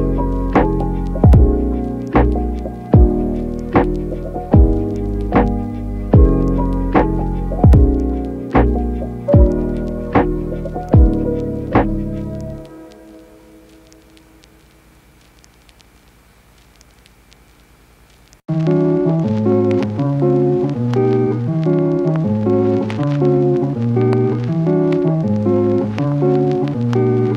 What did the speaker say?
(no speech)